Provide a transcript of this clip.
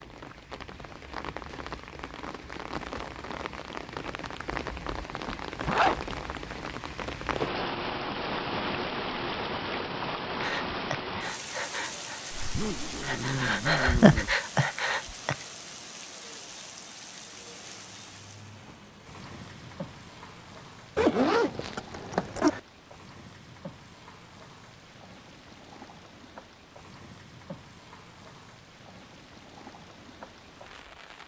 (no speech)